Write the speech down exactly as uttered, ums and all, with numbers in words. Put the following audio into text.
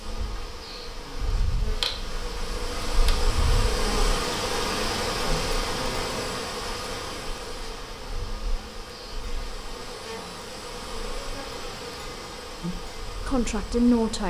Contract in no time.